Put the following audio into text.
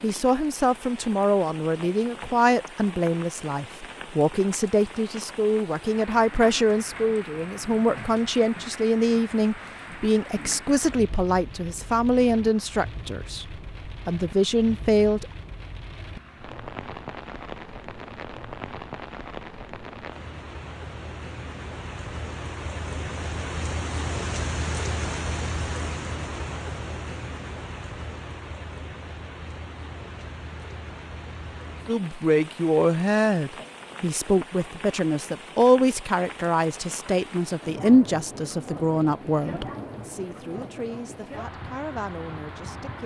He saw himself from tomorrow onward leading a quiet and blameless life, walking sedately to school, working at high pressure in school, doing his homework conscientiously in the evening, being exquisitely polite to his family and instructors. And the vision failed. To break your head. He spoke with the bitterness that always characterised his statements of the injustice of the grown-up world. See through the trees, the fat caravan owner gesticulated.